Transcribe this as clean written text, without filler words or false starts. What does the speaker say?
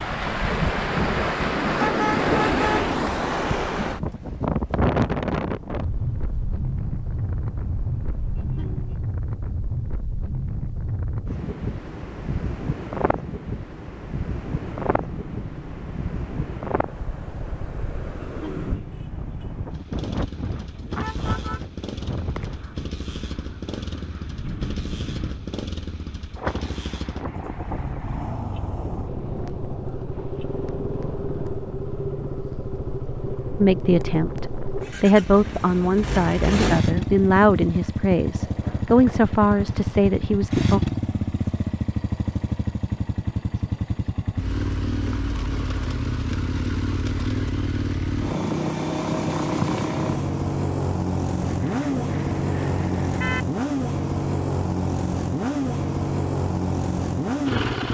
Make the attempt. They had both on one side and the other been loud in his praise, going so far as to say that he was the only